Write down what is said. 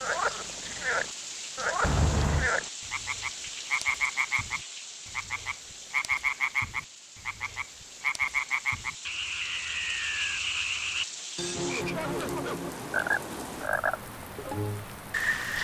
(no speech)